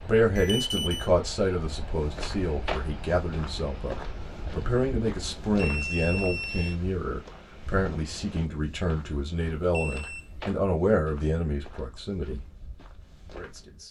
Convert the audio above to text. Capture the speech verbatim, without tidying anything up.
Bear had instantly caught sight of the supposed seal, for he gathered himself up, preparing to make a spring as the animal came nearer, apparently seeking to return to his native element, and unaware of the enemy's proximity. For instance,